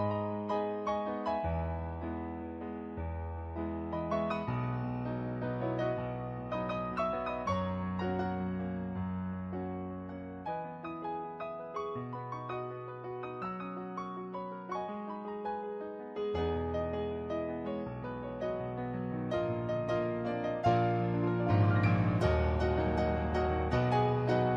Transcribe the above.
(no speech)